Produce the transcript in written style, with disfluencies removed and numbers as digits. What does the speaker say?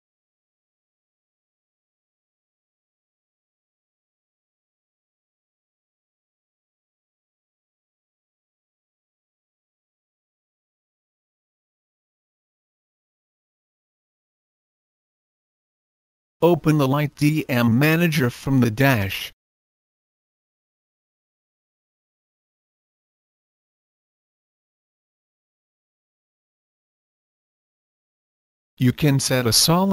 Open the LightDM Manager from the dash. You can set a solid